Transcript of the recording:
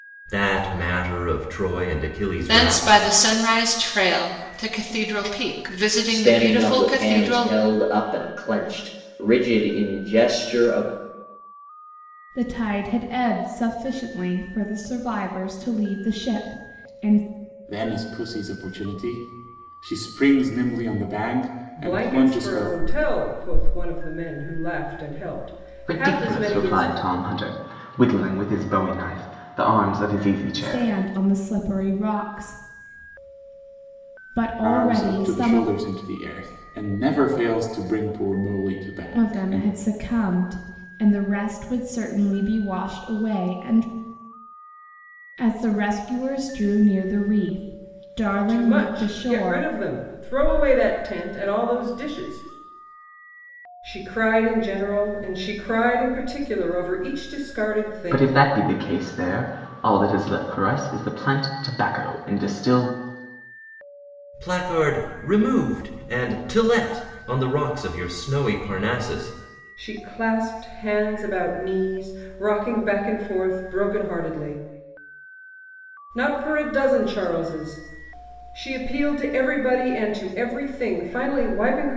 That matter of Troy and Achilles' Thence by the sunrise trail to Cathedral Peak, visiting standing the beautiful up with cathedral. Hands held up and clenched, rigid in gesture of... The tide had ebbed sufficiently for the survivors to leave the ship, and then as pussy sees opportunity, she springs nimbly on the bank and plunges her... Blankets for a hotel, quoth one of the men who laughed and helped. Ridiculous, replied Tom Hunter, whittling with his bowie knife the arms of his easy chair. Stand on the slippery rocks. But already to the shoulders into the earth, and never fails to bring poor Molly to bed. Some of them had succumbed, and the rest would certainly be washed away, and as the rescuers drew near the reef, Darling looked ashore. Get rid of them. Throw away that tent and all those dishes. She cried in general, and she cried in particular over each discarded thing. But if that be the case there, all that is left for us is the plant tobacco and distill... Placard removed and to let on the rocks of your snowy Parnassus. She clasped hands about knees, rocking back and forth broken-heartedly. Not for a dozen Charleses. She appealed to everybody and to everything, finally wiping